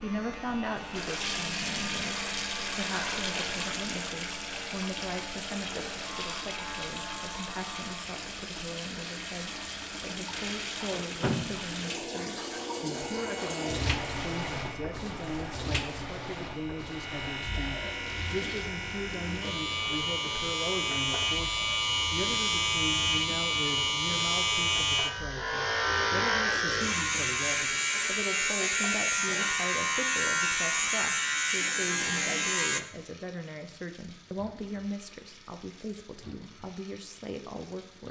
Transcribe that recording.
He never found out Hubert's plans or anything. Perhaps he had the present witnesses. One was right, the senator, little secretary, had compassionately sought to put a hair in Oliver's head, but his whole soul was quivering with fear. In pure economics, an exchange is directly balanced by the expected advantages of the exchange. Just as in pure dynamics, we have the parallelogram of forces. The editor became, and now is, a mere mouthpiece of the proprietor. Editors succeed each other rapidly. The little Pole turned out to be a retired official of the 12th class, who had served in Siberia as a veterinary surgeon. "I won't be your mistress. I'll be faithful to you. I'll be your slave. I'll work for